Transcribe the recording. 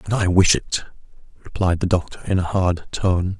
"And I wish it," replied the doctor in a hard tone.